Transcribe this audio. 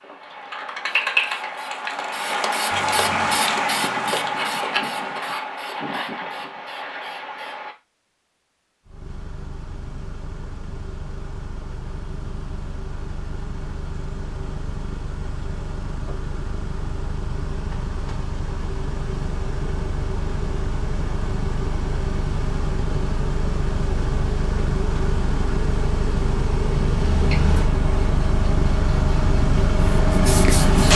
(no speech)